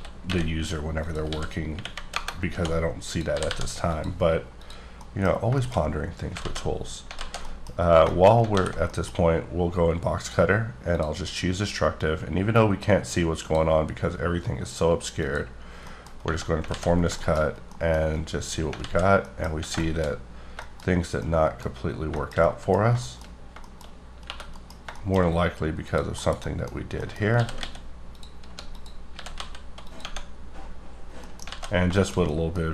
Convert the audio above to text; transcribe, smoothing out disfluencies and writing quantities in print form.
the user whenever they're working, because I don't see that at this time. But you know, always pondering things with tools. While we're at this point, we'll go in Box Cutter, and I'll just choose Destructive. And even though we can't see what's going on because everything is so obscured, we're just going to perform this cut and just see what we got. And we see that things did not completely work out for us, more than likely because of something that we did here. And just with a little bit of